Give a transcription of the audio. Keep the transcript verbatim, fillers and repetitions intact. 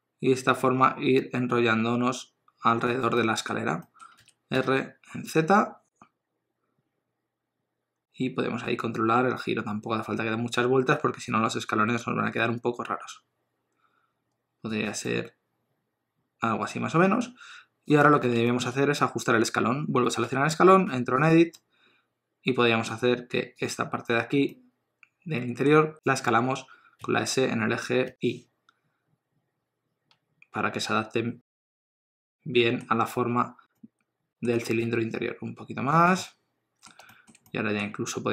y de esta forma ir enrollándonos alrededor de la escalera. R en Z y podemos ahí controlar el giro. Tampoco hace falta que dé muchas vueltas porque si no los escalones nos van a quedar un poco raros. Podría ser algo así más o menos. Y ahora lo que debemos hacer es ajustar el escalón. Vuelvo a seleccionar el escalón, entro en Edit y podríamos hacer que esta parte de aquí del interior la escalamos con la S en el eje Y para que se adapte bien a la forma del cilindro interior. Un poquito más y ahora ya incluso podemos